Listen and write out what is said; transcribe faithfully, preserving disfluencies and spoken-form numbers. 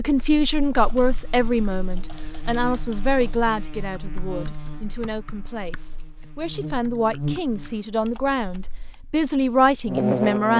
The confusion got worse every moment, and Alice was very glad to get out of the wood into an open place, where she found the White King seated on the ground, busily writing in his memorandum.